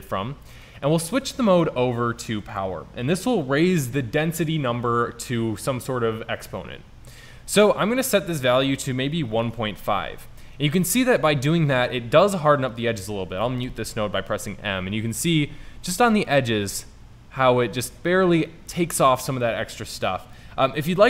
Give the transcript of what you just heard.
from. And we'll switch the mode over to power. And this will raise the density number to some sort of exponent. So I'm gonna set this value to maybe 1.5. And you can see that by doing that, it does harden up the edges a little bit. I'll mute this node by pressing M, and you can see just on the edges how it just barely takes off some of that extra stuff. If you'd like